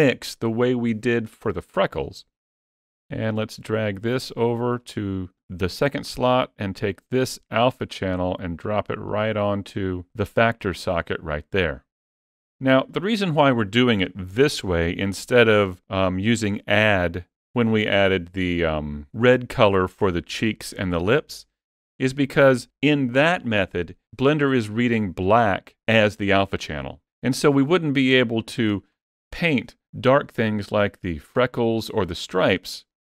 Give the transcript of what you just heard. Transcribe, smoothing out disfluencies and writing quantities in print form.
mix the way we did for the freckles. And let's drag this over to the second slot and take this alpha channel and drop it right onto the factor socket right there. Now, the reason why we're doing it this way instead of using add when we added the red color for the cheeks and the lips is because in that method, Blender is reading black as the alpha channel. And so we wouldn't be able to paint dark things like the freckles or the stripes